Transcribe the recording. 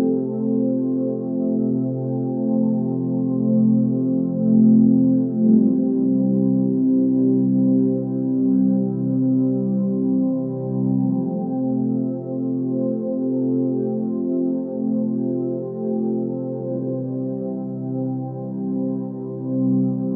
(no speech)